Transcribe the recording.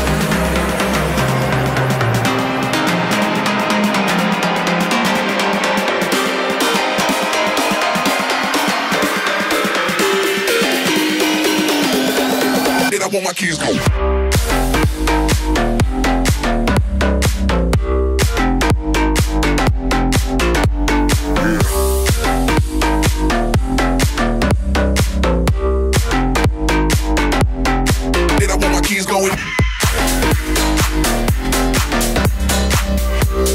I want my keys go.